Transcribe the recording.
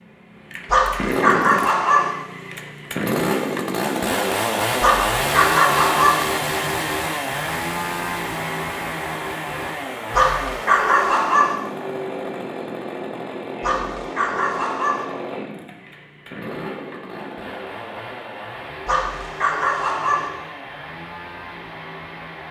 (no speech)